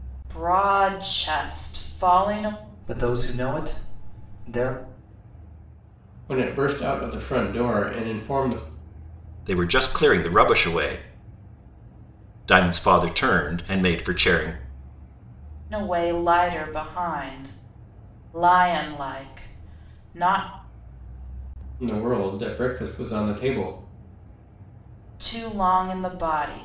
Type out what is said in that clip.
broad chest falling. But those who know it, they're... When it burst out of the front door and informed them they were just clearing the rubbish away, Diamond's father turned and made for Charing. Away lighter behind, lion-like, not in the world that breakfast was on the table. Too long in the body,